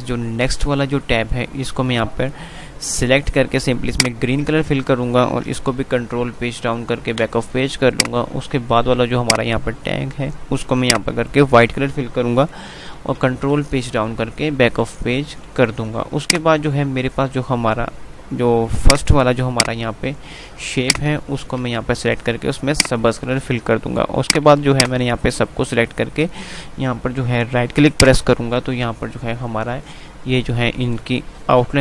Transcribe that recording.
जो नेक्स्ट वाला जो टैब है इसको मैं यहाँ पर सिलेक्ट करके सिंपली इसमें ग्रीन कलर फिल करूँगा और इसको भी कंट्रोल पेज डाउन करके बैक ऑफ पेज कर लूँगा। उसके बाद वाला जो हमारा यहाँ पर टैग है उसको मैं यहाँ पर करके वाइट कलर फिल करूँगा और कंट्रोल पेज डाउन करके बैक ऑफ पेज कर दूँगा। उसके बाद जो है मेरे पास जो हमारा जो फर्स्ट वाला जो हमारा यहाँ पे शेप है उसको मैं यहाँ पे सिलेक्ट करके उसमें सबस कलर फिल कर दूंगा। उसके बाद जो है मैंने यहाँ पे सबको सिलेक्ट करके यहाँ पर जो है राइट क्लिक प्रेस करूँगा तो यहाँ पर जो है हमारा ये जो है इनकी आउटलाइन